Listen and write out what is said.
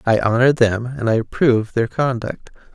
I honor them and I approve their conduct.